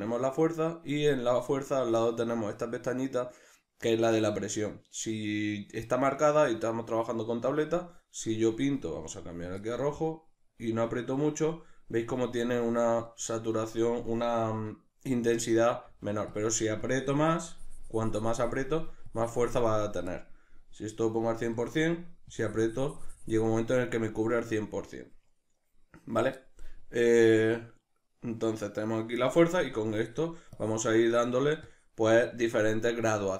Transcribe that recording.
Tenemos la fuerza y en la fuerza al lado tenemos esta pestañita que es la de la presión. Si está marcada y estamos trabajando con tableta, si yo pinto, vamos a cambiar aquí a rojo y no aprieto mucho, veis como tiene una saturación, una intensidad menor. Pero si aprieto más, cuanto más aprieto, más fuerza va a tener. Si esto lo pongo al 100%, si aprieto, llega un momento en el que me cubre al 100%. ¿Vale? Entonces tenemos aquí la fuerza y con esto vamos a ir dándole pues diferentes graduaciones.